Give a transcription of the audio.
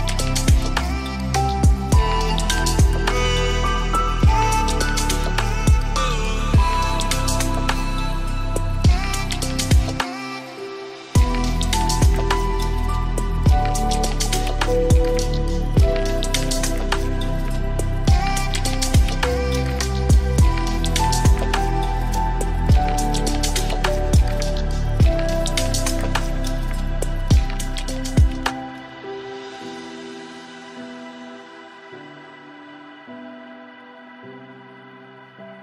(no speech)